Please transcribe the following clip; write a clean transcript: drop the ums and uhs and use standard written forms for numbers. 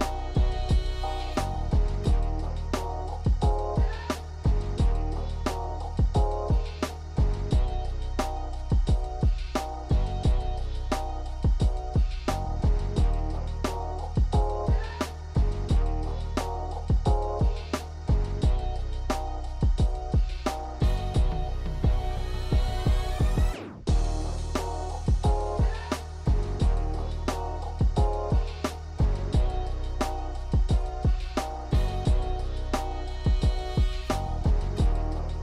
(no speech)